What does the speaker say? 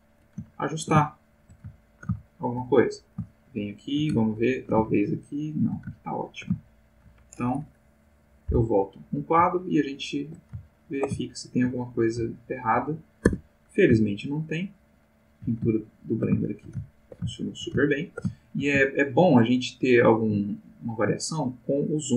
ajustar alguma coisa. Venho aqui, vamos ver, talvez aqui, não, está ótimo. Então, eu volto um quadro e a gente verifica se tem alguma coisa errada. Felizmente não tem. A pintura do Blender aqui funcionou super bem. E é bom a gente ter alguma variação com o zoom.